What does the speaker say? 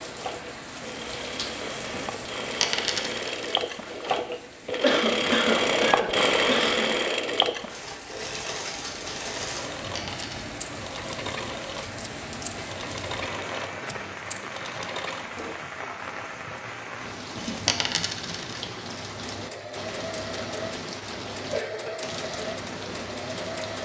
(no speech)